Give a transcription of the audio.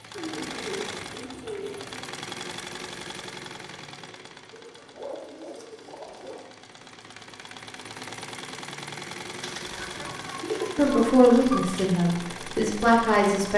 Before witnessed in her, his black eyes